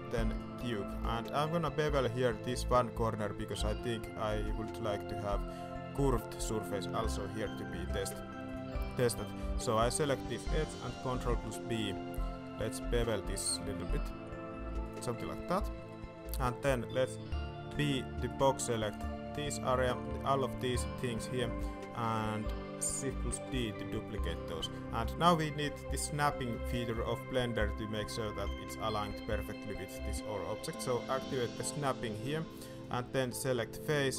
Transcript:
10 cube. And I'm gonna bevel here this one corner because I think I would like to have curved surface also here to be tested. So I select this edge and Ctrl+B. Let's bevel this a little bit, something like that. And then let's B to box select this area, all of these things here, and Shift+D to duplicate those. And now we need this snapping feature of Blender to make sure that it's aligned perfectly with this OR object. So activate the snapping here and then select face